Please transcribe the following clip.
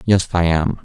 Yes, I am.